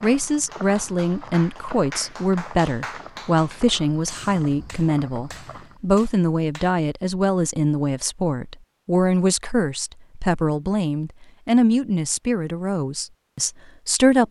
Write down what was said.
Races, wrestling, and quoits were better, while fishing was highly commendable, both in the way of diet as well as in the way of sport. Warren was cursed, Pepperrell blamed, and a mutinous spirit arose, stirred up